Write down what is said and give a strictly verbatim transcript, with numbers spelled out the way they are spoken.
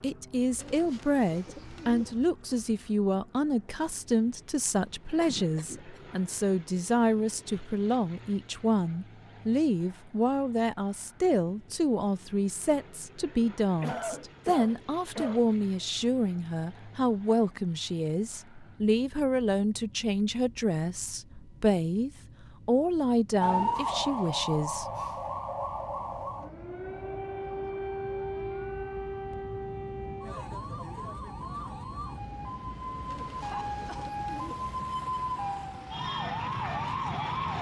It is ill-bred and looks as if you are unaccustomed to such pleasures, and so desirous to prolong each one. Leave while there are still two or three sets to be danced. Then, after warmly assuring her how welcome she is, leave her alone to change her dress, bathe, or lie down if she wishes.